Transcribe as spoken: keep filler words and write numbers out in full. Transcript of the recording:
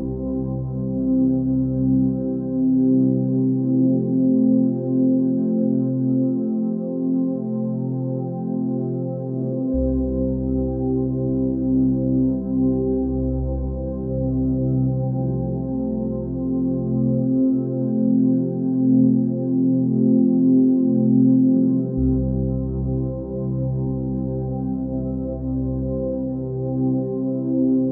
(no speech)